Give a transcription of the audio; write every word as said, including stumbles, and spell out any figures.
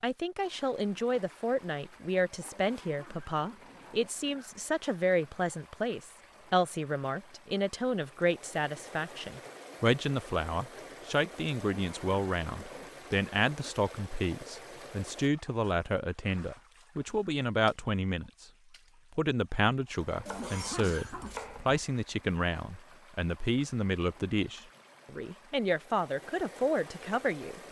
I think I shall enjoy the fortnight we are to spend here, Papa. It seems such a very pleasant place, Elsie remarked, in a tone of great satisfaction. Wedge in the flour, shake the ingredients well round, then add the stock and peas, then stew till the latter are tender, which will be in about twenty minutes. Put in the pounded sugar and serve, placing the chicken round, and the peas in the middle of the dish. And your father could afford to cover you.